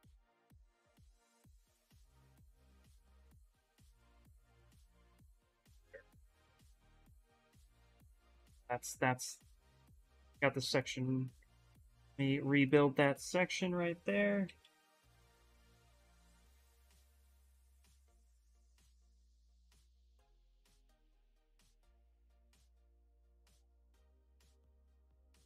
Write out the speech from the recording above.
That's got the section. Let me rebuild that section right there.